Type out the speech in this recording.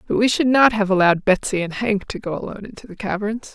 But we should not have allowed Betsy and Hank to go alone into the caverns.